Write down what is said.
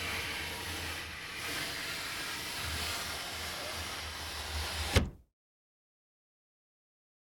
(no speech)